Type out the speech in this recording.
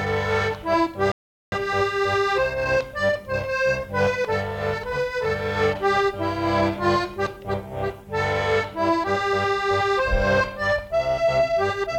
(no speech)